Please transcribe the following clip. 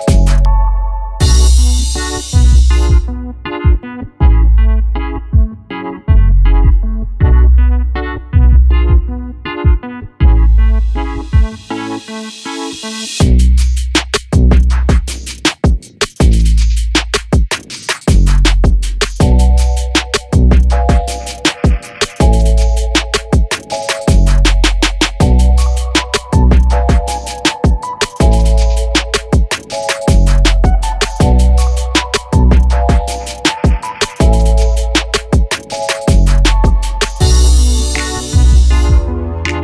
(no speech)